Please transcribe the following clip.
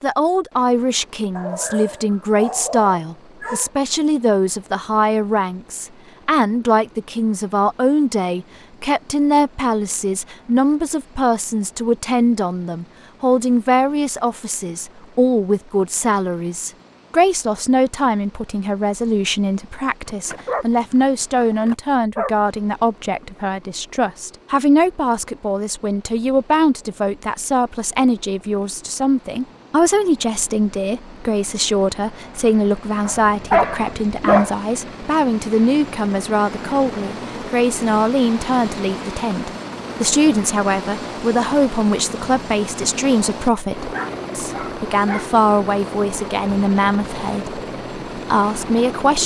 The old Irish kings lived in great style, especially those of the higher ranks, and, like the kings of our own day, kept in their palaces numbers of persons to attend on them, holding various offices, all with good salaries. Grace lost no time in putting her resolution into practice, and left no stone unturned regarding the object of her distrust. Having no basketball this winter, you were bound to devote that surplus energy of yours to something. I was only jesting, dear, Grace assured her, seeing the look of anxiety that crept into Anne's eyes. Bowing to the newcomers rather coldly, Grace and Arlene turned to leave the tent. The students, however, were the hope on which the club based its dreams of profit. Began the faraway voice again in the mammoth head. Ask me a question.